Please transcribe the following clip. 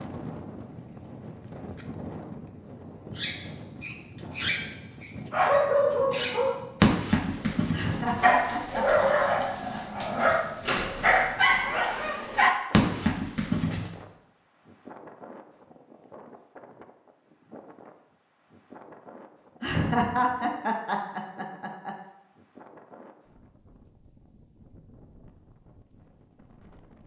(no speech)